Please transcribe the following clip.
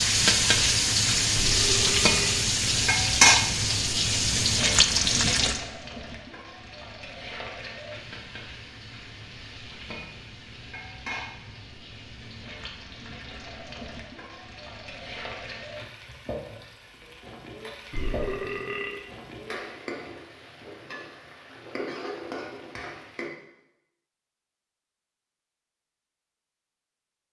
(no speech)